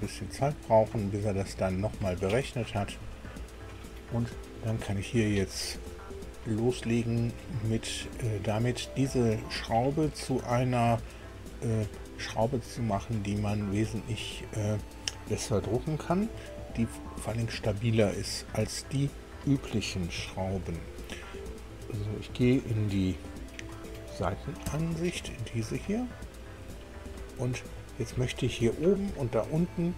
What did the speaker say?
bisschen Zeit brauchen, bis er das dann nochmal berechnet hat. Und dann kann ich hier jetzt loslegen mit damit diese Schraube zu einer Schraube zu machen, die man wesentlich besser drucken kann, die vor allem stabiler ist als die üblichen Schrauben. Also ich gehe in die Seitenansicht, in diese hier, und jetzt möchte ich hier oben und da unten